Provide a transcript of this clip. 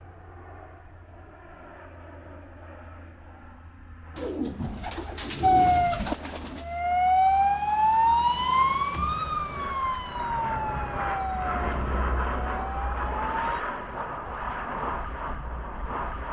(no speech)